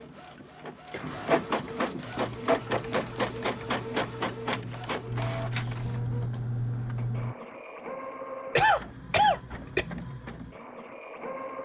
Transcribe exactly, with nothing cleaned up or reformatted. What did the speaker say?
(no speech)